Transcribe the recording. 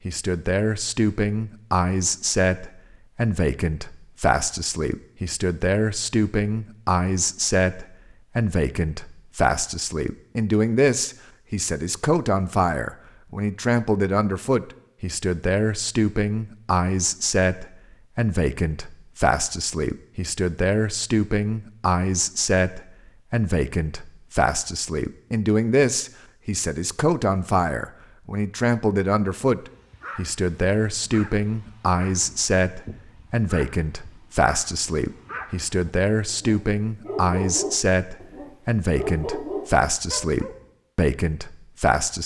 He stood there, stooping, eyes set and vacant, fast asleep. He stood there, stooping, eyes set and vacant, fast asleep. In doing this, he set his coat on fire. When he trampled it underfoot, he stood there, stooping, eyes set and vacant, fast asleep. He stood there, stooping, eyes set and vacant, fast asleep. In doing this, he set his coat on fire. When he trampled it underfoot, he stood there, stooping, eyes set and vacant, fast asleep. He stood there, stooping, eyes set and vacant, fast asleep. Vacant, fast asleep.